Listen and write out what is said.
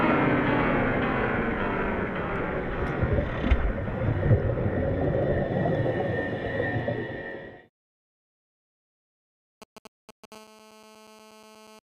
(no speech)